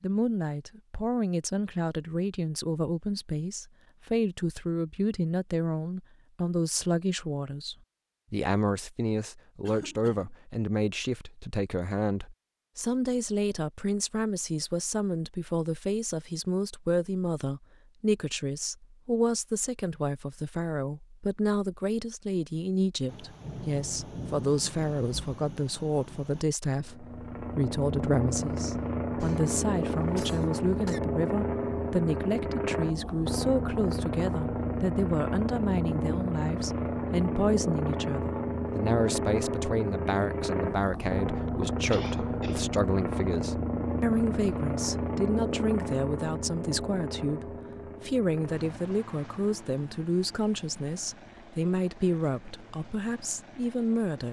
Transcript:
The moonlight, pouring its unclouded radiance over open space, failed to throw a beauty not their own on those sluggish waters. The amorous Phineas lurched over and made shift to take her hand. Some days later, Prince Rameses was summoned before the face of his most worthy mother, Nikotris, who was the second wife of the pharaoh, but now the greatest lady in Egypt. Yes, for those pharaohs forgot the sword for the distaff, retorted Rameses. On the side from which I was looking at the river, the neglected trees grew so close together that they were undermining their own lives and poisoning each other. The narrow space between the barracks and the barricade was choked with struggling figures. Erring vagrants did not drink there without some disquietude, fearing that if the liquor caused them to lose consciousness, they might be robbed or perhaps even murdered.